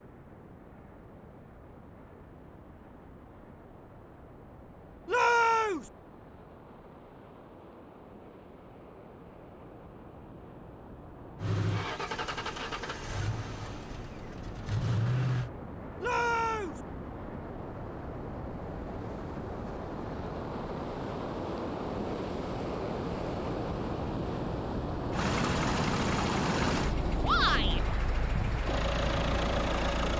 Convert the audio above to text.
Loose! Loose! Why?